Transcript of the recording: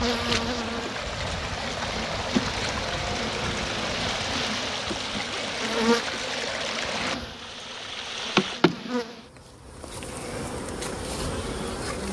(no speech)